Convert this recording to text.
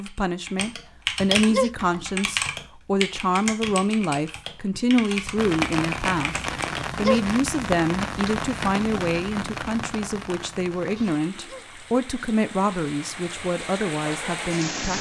of punishment, an uneasy conscience, or the charm of a roaming life continually threw in their path. They made use of them either to find their way into countries of which they were ignorant, or to commit robberies which would otherwise have been impracticable.